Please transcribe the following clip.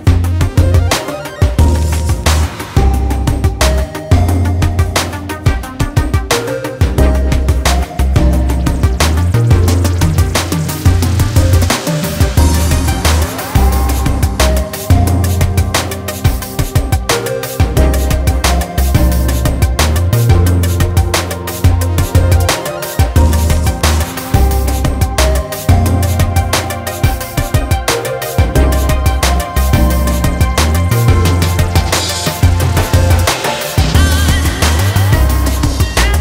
(no speech)